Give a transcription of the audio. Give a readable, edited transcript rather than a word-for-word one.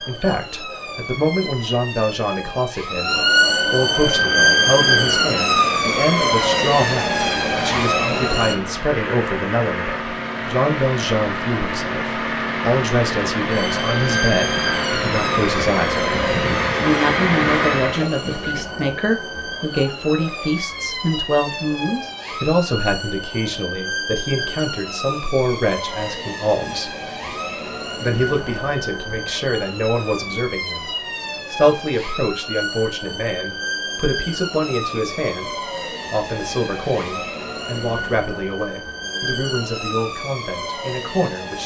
In fact, at the moment when Jean Valjean accosted him, old Fauchelevent held in his hand the end of a straw mat which he was occupied in spreading over the melon. Jean Valjean threw himself, all dressed as he was, on his bed, and could not close his eyes at all. Do you not remember the legend of the feast maker, who gave 40 feasts in 12 moons? It also happened occasionally that he encountered some poor wretch asking alms. Then he looked behind him to make sure that no one was observing him, stealthily approached the unfortunate man, put a piece of money into his hand, often a silver coin, and walked rapidly away. The ruins of the old convent, in a corner which